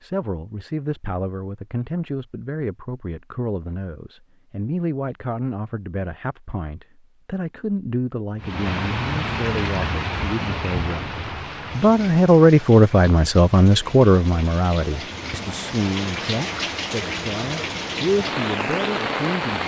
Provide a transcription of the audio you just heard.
Several received this palaver with a contemptuous but very appropriate curl of the nose, and Mealy White Cotton offered to bet a half pint that I couldn't do the like again but I had already fortified myself on this quarter of my morality.